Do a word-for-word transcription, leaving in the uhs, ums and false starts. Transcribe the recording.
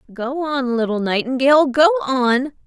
Go on, little nightingale, go on.